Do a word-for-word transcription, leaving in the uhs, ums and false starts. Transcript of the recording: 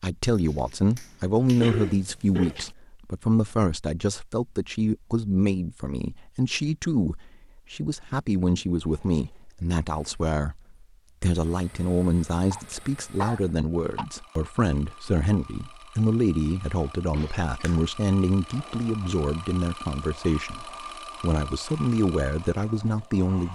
I tell you, Watson, I've only known her these few weeks, but from the first I just felt that she was made for me, and she too. She was happy when she was with me, and that I'll swear. There's a light in a woman's eyes that speaks louder than words. Our friend, Sir Henry, and the lady had halted on the path and were standing deeply absorbed in their conversation, when I was suddenly aware that I was not the only